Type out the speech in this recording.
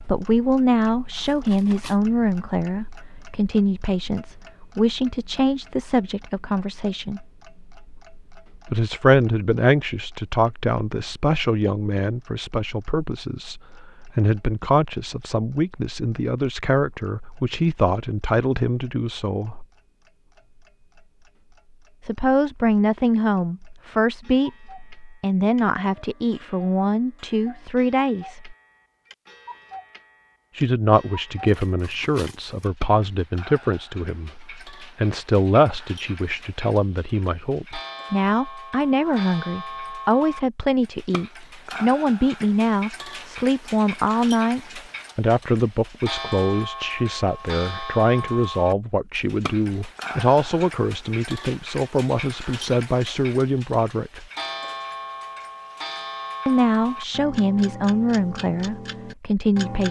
But we will now show him his own room, Clara," continued Patience, wishing to change the subject of conversation. But his friend had been anxious to talk down this special young man for special purposes, and had been conscious of some weakness in the other's character which he thought entitled him to do so. "Suppose bring nothing home, first beat, and then not have to eat for 1, 2, 3 days. She did not wish to give him an assurance of her positive indifference to him, and still less did she wish to tell him that he might hope. "Now, I never hungry. Always had plenty to eat. No one beat me now. Sleep warm all night." And after the book was closed, she sat there, trying to resolve what she would do. It also occurs to me to think so from what has been said by Sir William Broderick. "Now, show him his own room, Clara," continued Patience.